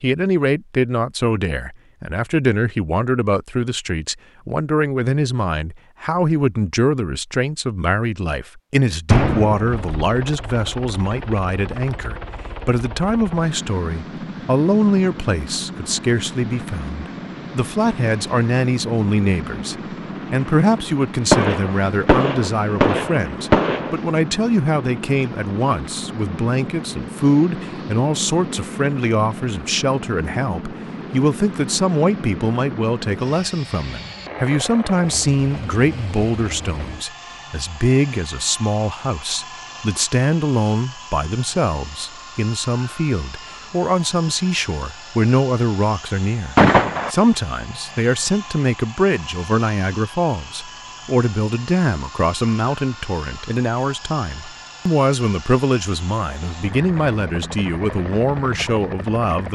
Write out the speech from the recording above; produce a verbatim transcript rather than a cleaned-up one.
He at any rate did not so dare, and after dinner he wandered about through the streets, wondering within his mind how he would endure the restraints of married life. In its deep water the largest vessels might ride at anchor, but at the time of my story, a lonelier place could scarcely be found. The Flatheads are Nanny's only neighbors, and perhaps you would consider them rather undesirable friends, but when I tell you how they came at once with blankets and food and all sorts of friendly offers of shelter and help, you will think that some white people might well take a lesson from them. Have you sometimes seen great boulder stones, as big as a small house, that stand alone by themselves in some field or on some seashore where no other rocks are near? Sometimes they are sent to make a bridge over Niagara Falls, or to build a dam across a mountain torrent in an hour's time. It was when the privilege was mine of beginning my letters to you with a warmer show of love